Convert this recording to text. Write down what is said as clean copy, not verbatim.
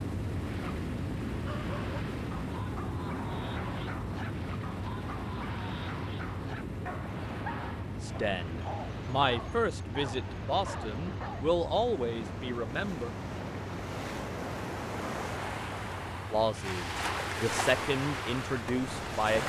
Den. My first visit to Boston will always be remembered. Clauses. The second introduced by a